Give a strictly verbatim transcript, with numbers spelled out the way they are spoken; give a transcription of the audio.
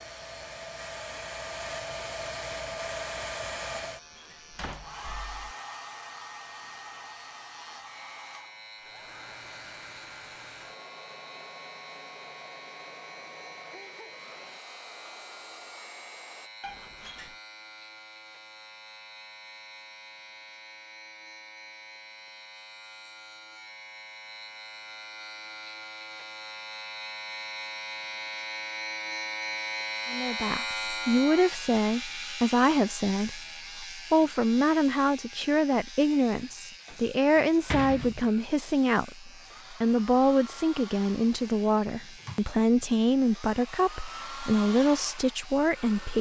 No doubt you would have said, as I have said, "Oh, for Madam How to cure that ignorance!" The air inside would come hissing out, and the ball would sink again into the water, and Plantain and Buttercup and the little Stitchwort and Piggy